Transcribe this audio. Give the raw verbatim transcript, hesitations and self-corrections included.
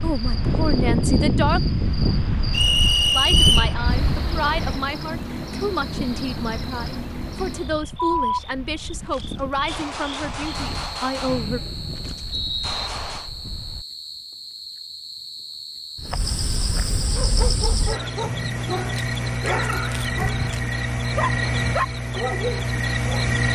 Oh, my poor Nancy, the dark light of my eyes, the pride of my heart, too much indeed my pride. For to those foolish, ambitious hopes arising from her beauty, I owe her.